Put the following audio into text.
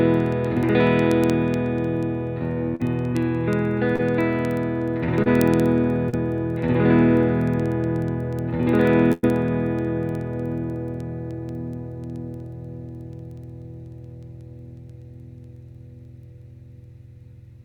(no speech)